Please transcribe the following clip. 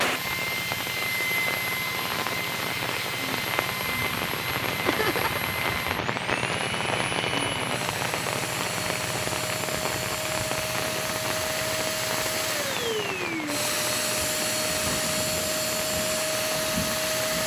(no speech)